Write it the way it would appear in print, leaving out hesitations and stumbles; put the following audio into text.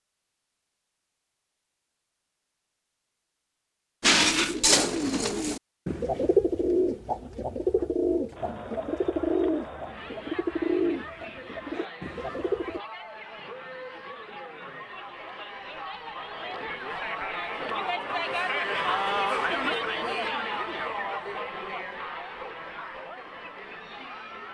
(no speech)